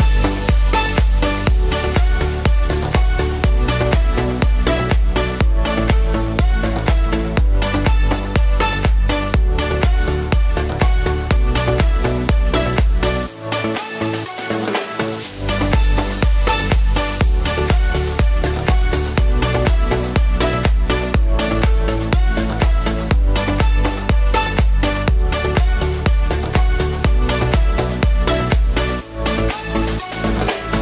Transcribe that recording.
(no speech)